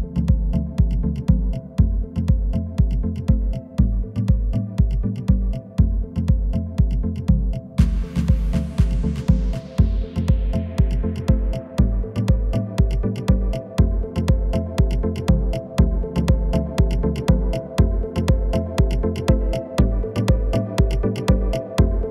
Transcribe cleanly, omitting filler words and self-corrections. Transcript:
(no speech)